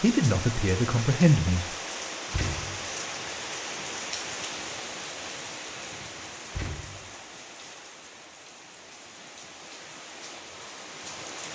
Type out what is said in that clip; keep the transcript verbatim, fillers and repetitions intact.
He did not appear to comprehend me.